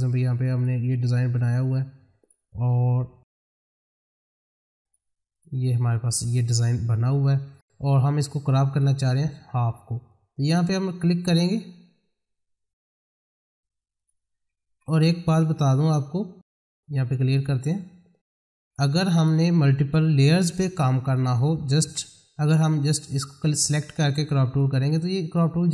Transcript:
यहाँ पे हमने ये डिज़ाइन बनाया हुआ है और ये हमारे पास ये डिज़ाइन बना हुआ है और हम इसको क्रॉप करना चाह रहे हैं हाफ को। यहाँ पे हम क्लिक करेंगे और एक बात बता दूं आपको, यहाँ पे क्लियर करते हैं, अगर हमने मल्टीपल लेयर्स पे काम करना हो, अगर हम जस्ट इसको सेलेक्ट करके क्रॉप टूल करेंगे तो ये क्रॉप टूल